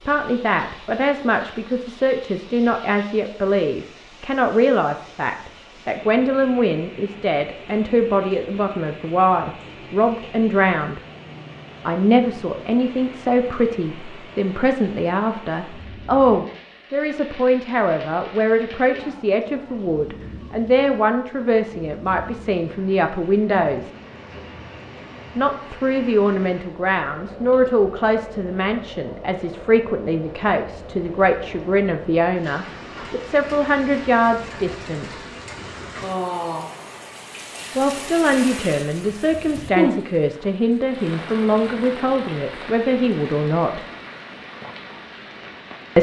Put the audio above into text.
Partly that, but as much because the searchers do not as yet believe, cannot realise the fact, that Gwendolyn Wynne is dead and her body at the bottom of the Wye, robbed and drowned. I never saw anything so pretty. Then presently after, oh, there is a point, however, where it approaches the edge of the wood, and there one traversing it might be seen from the upper windows. Not through the ornamental grounds, nor at all close to the mansion, as is frequently the case, to the great chagrin of the owner, but several hundred yards distant. While still undetermined, a circumstance occurs to hinder him from longer withholding it, whether he would or not.